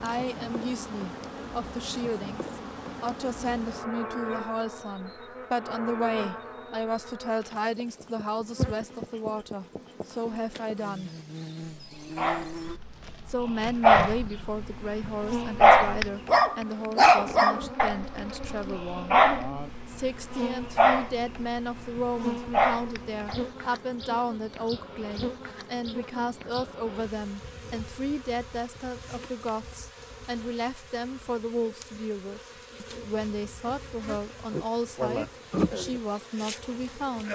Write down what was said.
I am Gisli of the Shieldings. Otto sendeth me to the Holson, but on the way I was to tell tidings to the houses west of the water. So have I done. So men made way before the grey horse and its rider, and the horse was much spent and travel-worn. 63 dead men of the Romans we counted there, up and down that oak glade, and we cast earth over them, and 3 dead dastards of the Goths, and we left them for the wolves to deal with. When they sought for her on all sides, she was not to be found.